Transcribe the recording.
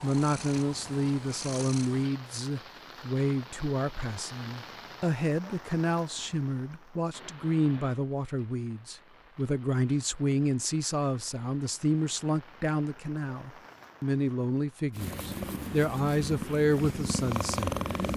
Monotonously the solemn reeds waved to our passing. Ahead the canal shimmered, watched green by the water weeds. With a grinding swing and seesaw of sound, the steamer slunk down the canal. Many lonely figures, their eyes aflare with the sunset.